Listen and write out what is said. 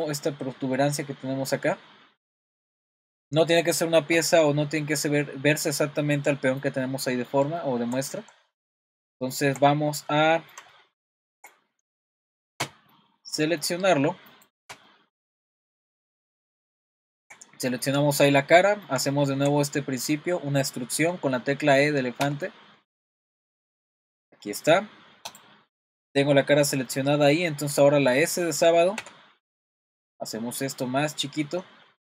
esta protuberancia que tenemos acá. No tiene que ser una pieza o no tiene que verse exactamente al peón que tenemos ahí de forma o de muestra. Entonces vamos a seleccionarlo. Seleccionamos ahí la cara. Hacemos de nuevo este principio, una extrusión con la tecla E de elefante. Aquí está. Tengo la cara seleccionada ahí. Entonces ahora la S de sábado. Hacemos esto más chiquito.